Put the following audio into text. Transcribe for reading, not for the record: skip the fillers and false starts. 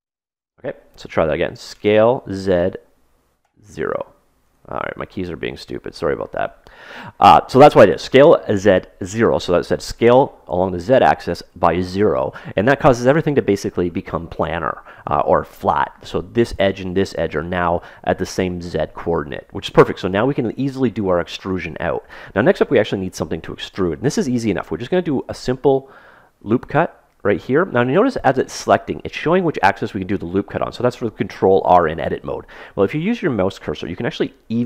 Okay, so try that again. Scale Z 0. All right, my keys are being stupid. Sorry about that. So that's what I did. Scale Z 0. So that said scale along the Z axis by 0. And that causes everything to basically become planar or flat. So this edge and this edge are now at the same Z coordinate, which is perfect. So now we can easily do our extrusion out. Now next up, we actually need something to extrude. And this is easy enough. We're just going to do a simple loop cut right here. Now notice as it's selecting, it's showing which axis we can do the loop cut on. So that's for the Control R in edit mode. Well, if you use your mouse cursor, you can actually